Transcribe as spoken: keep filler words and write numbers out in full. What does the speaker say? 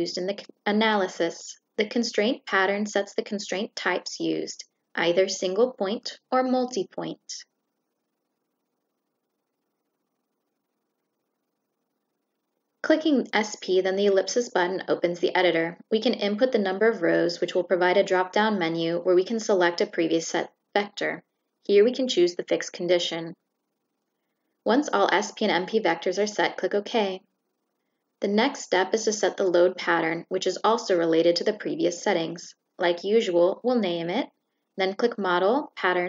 used in the analysis. The constraint pattern sets the constraint types used, either single point or multi-point. Clicking S P, then the ellipsis button opens the editor. We can input the number of rows, which will provide a drop-down menu where we can select a previous set vector. Here we can choose the fixed condition. Once all S P and M P vectors are set, click OK. The next step is to set the load pattern, which is also related to the previous settings. Like usual, we'll name it, then click Model, Pattern,